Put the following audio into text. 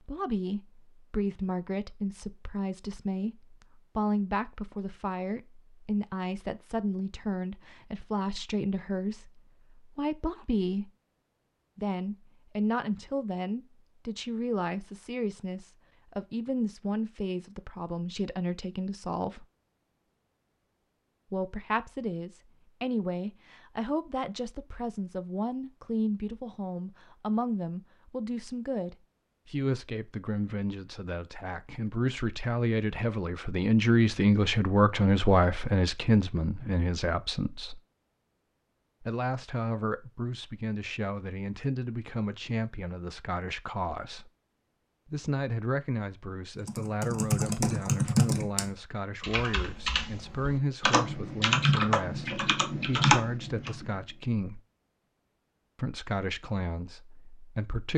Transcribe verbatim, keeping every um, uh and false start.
"Bobby!" breathed Margaret in surprised dismay, falling back before the fire in the eyes that suddenly turned and flashed straight into hers. "Why, Bobby!" Then, and not until then, did she realize the seriousness of even this one phase of the problem she had undertaken to solve. "Well, perhaps it is. Anyway, I hope that just the presence of one clean, beautiful home among them will do some good." Few escaped the grim vengeance of that attack, and Bruce retaliated heavily for the injuries the English had worked on his wife and his kinsman in his absence. At last, however, Bruce began to show that he intended to become a champion of the Scottish cause. This knight had recognized Bruce as the latter rode up and down in front of the line of Scottish warriors, and spurring his horse with lance and rest, he charged at the Scotch king, different Scottish clans, and particularly